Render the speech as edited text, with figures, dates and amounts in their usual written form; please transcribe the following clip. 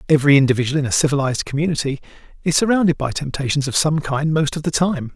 Every individual in a civilized community is surrounded by temptations of some kind most of the time.